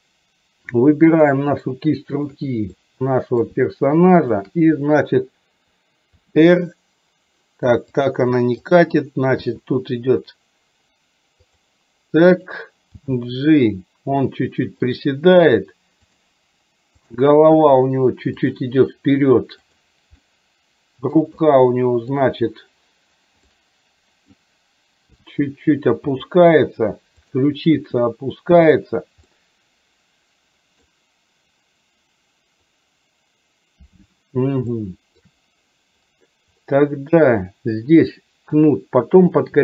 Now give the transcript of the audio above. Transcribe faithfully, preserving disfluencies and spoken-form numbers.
Выбираем нашу кисть руки нашего персонажа и, значит, R. Так, так она не катит, значит, тут идет так, G. Он чуть-чуть приседает. Голова у него чуть-чуть идет вперед. Рука у него, значит, чуть-чуть опускается. Ключица опускается. Угу. Тогда здесь кнут, потом подкорректировать.